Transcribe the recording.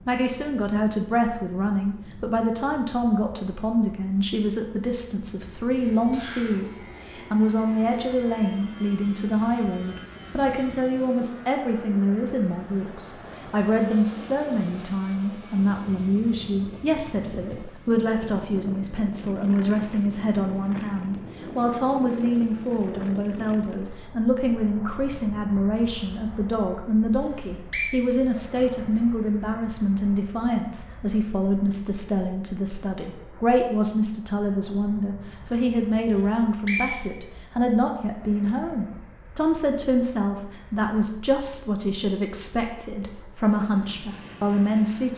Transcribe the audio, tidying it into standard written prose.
Maggie soon got out of breath with running, but by the time Tom got to the pond again, she was at the distance of 3 long fields and was on the edge of a lane leading to the high road. But I can tell you almost everything there is in my books. I've read them so many times, and that will amuse you. Yes, said Philip, who had left off using his pencil and was resting his head on one hand, while Tom was leaning forward on both elbows and looking with increasing admiration at the dog and the donkey. He was in a state of mingled embarrassment and defiance as he followed Mr. Stelling to the study. Great was Mr. Tulliver's wonder, for he had made a round from Bassett and had not yet been home. Tom said to himself that was just what he should have expected from a hunchback, while the men seated